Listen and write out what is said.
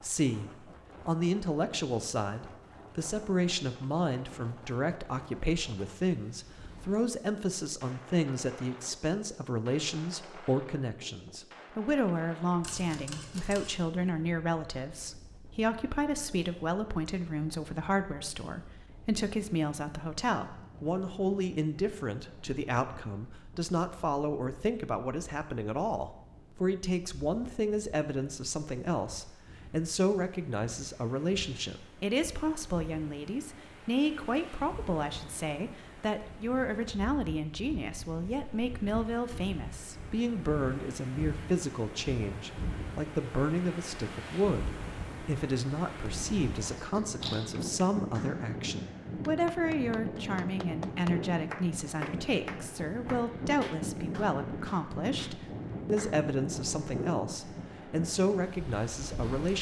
C. On the intellectual side, the separation of mind from direct occupation with things throws emphasis on things at the expense of relations or connections. A widower of long standing, without children or near relatives, he occupied a suite of well-appointed rooms over the hardware store and took his meals at the hotel. One wholly indifferent to the outcome does not follow or think about what is happening at all, for he takes one thing as evidence of something else, and so recognizes a relationship. It is possible, young ladies, nay, quite probable, I should say, that your originality and genius will yet make Millville famous. Being burned is a mere physical change, like the burning of a stick of wood, if it is not perceived as a consequence of some other action. Whatever your charming and energetic nieces undertake, sir, will doubtless be well accomplished. Is evidence of something else, and so recognizes a relationship.